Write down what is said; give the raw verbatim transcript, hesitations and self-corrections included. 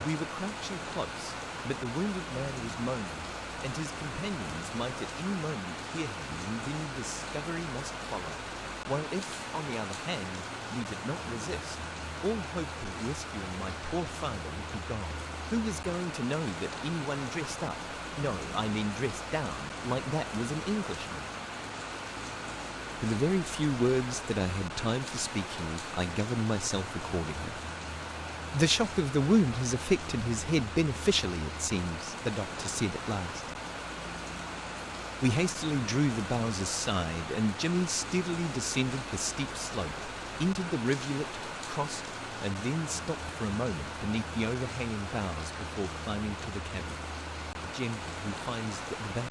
We were crouching close, but the wounded man was moaning, and his companions might at any moment hear him, and then discovery must follow. While if, on the other hand, we did not resist, all hope of rescuing my poor father would be gone. Who was going to know that anyone dressed up, no, I mean dressed down, like that was an Englishman? For the very few words that I had time for speaking, I governed myself accordingly. The shock of the wound has affected his head beneficially, it seems, the doctor said at last. We hastily drew the boughs aside, and Jimmy steadily descended the steep slope, entered the rivulet, crossed, and then stopped for a moment beneath the overhanging boughs before climbing to the cabin. Jem, who finds that the back